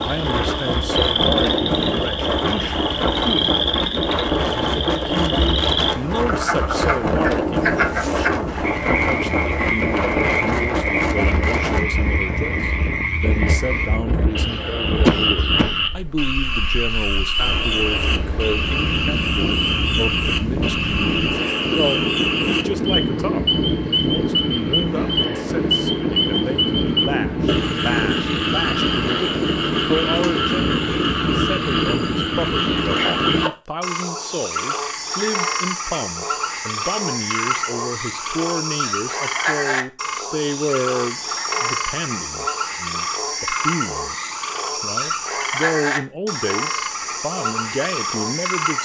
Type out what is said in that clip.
I understand security operations. Possibly can do no such working unfortunately he knows before no choice in other case. Then he sat down facing her without a word. I believe the general was afterwards declared incapable of administering it. Well, he's just like a dog. He wants to be wound up and set spinning and then to be lashed and lashed and lashed with a whip. Well, our general settled on his property of 3,000 souls, lived in pomp and domineers over his poor neighbors as though they were dependents and buffoons, right? Though in old days, fun and gaiety never did